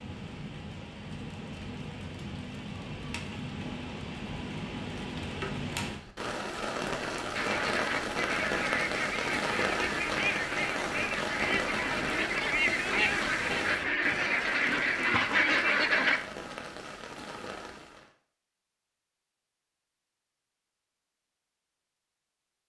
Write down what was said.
(no speech)